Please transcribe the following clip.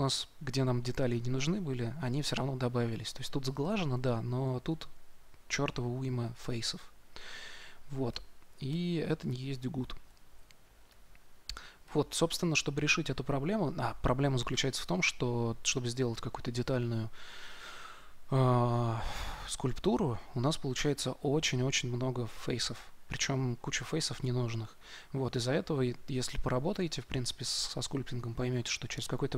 у нас, где нам детали не нужны были, они все равно добавились. То есть тут сглажено, да, но тут чертова уйма фейсов. Вот. И это не есть good. Вот, собственно, чтобы решить эту проблему, проблема заключается в том, что чтобы сделать какую-то детальную скульптуру, у нас получается очень-очень много фейсов. Причем куча фейсов ненужных. Вот, из-за этого, если поработаете, в принципе, со скульптингом, поймете, что через какое-то